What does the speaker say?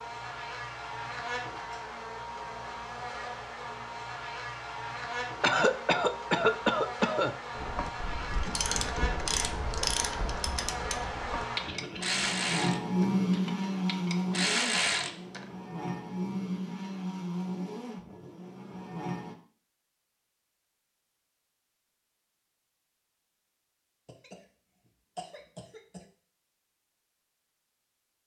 (no speech)